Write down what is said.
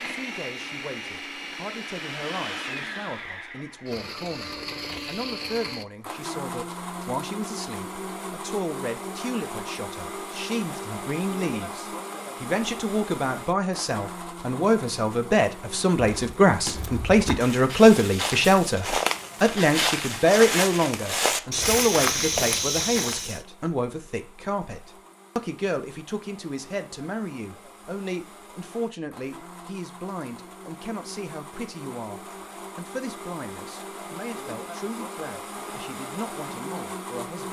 3 days she waited, hardly taking her eyes from the flower pot in its warm corner, and on the 3rd morning she saw that, while she was asleep, a tall red tulip had shot up, sheathed in green leaves. He ventured to walk about by herself and wove herself a bed of some blades of grass and placed it under a clover leaf for shelter. At length she could bear it no longer and stole away to the place where the hay was kept and wove a thick carpet. Lucky girl if he took into his head to marry you, only, unfortunately, he is blind and cannot see how pretty you are. And for this blindness, Maya felt truly proud, as she did not want a more for a husband.